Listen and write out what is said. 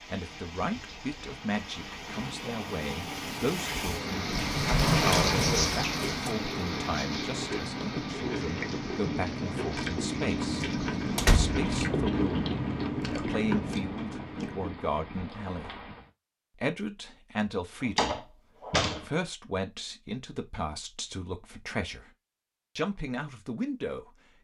and if the right bit of magic comes their way, those children have the power to go back and forth in time, just as other children go back and forth in space. The space of a room, a playing field, or a garden alley. Edward and Elfrida first went into the past to look for treasure. Jumping out of the window,